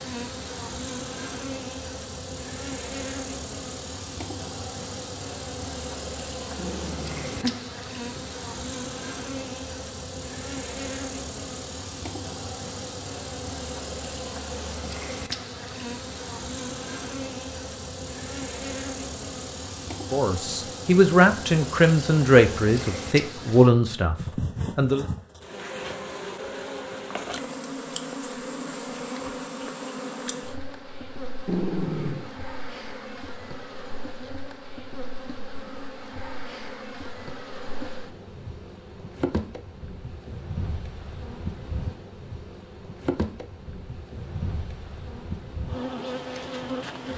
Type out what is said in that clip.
Horse. He was wrapped in crimson draperies of thick woolen stuff, and the